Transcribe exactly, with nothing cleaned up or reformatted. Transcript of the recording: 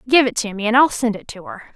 Give it to me and I'll send it to her.